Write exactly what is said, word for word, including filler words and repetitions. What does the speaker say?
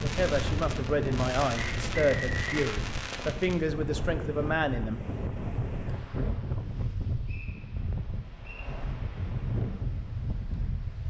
With Heather, she must have read in my eyes the stirred her to fury, her fingers with the strength of a man in them.